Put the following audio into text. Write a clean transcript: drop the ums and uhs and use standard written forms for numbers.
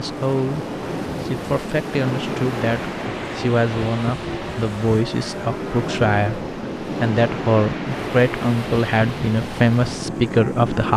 So she perfectly understood that she was one of the voices of Brookshire, and that her great-uncle had been a famous speaker of the House.